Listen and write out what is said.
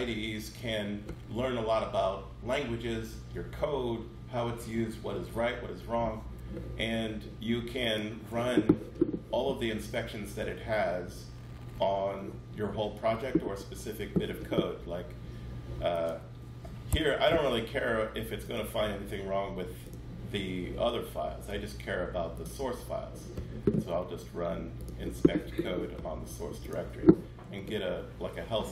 can learn a lot about languages, your code, how it's used, what is right, what is wrong, and you can run all of the inspections that it has on your whole project or a specific bit of code. Like here, I don't really care if it's going to find anything wrong with the other files. I just care about the source files. So I'll just run inspect code on the source directory and get a health